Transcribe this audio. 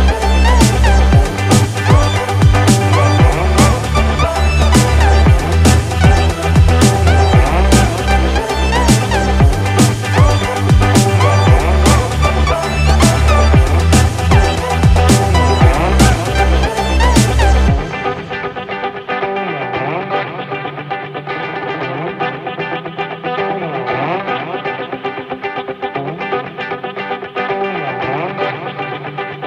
(no speech)